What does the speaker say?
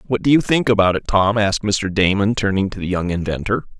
"What do you think about it, Tom?" asked Mr. Damon, turning to the young inventor.